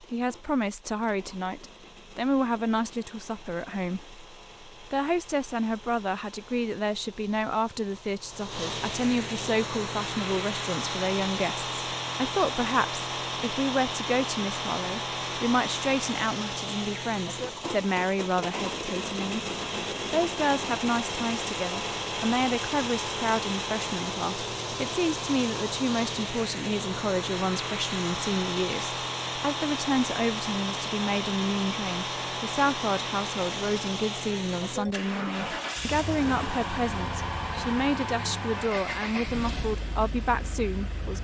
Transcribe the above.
He has promised to hurry tonight. Then we will have a nice little supper at home. The hostess and her brother had agreed that there should be no after-the-theatre suppers at any of the so-called fashionable restaurants for their young guests. I thought perhaps, if we were to go to Miss Harlowe, we might straighten out matters and be friends, said Mary rather hesitatingly. Those girls have nice times together, and they are the cleverest crowd in the freshman class. It seems to me that the two most important years in college are one's freshman and senior years. As the return to Overton was to be made on the noon train, the Southard household rose in good season on Sunday morning. Gathering up her presents, she made a dash for the door, and with the muffled "I'll be back soon" was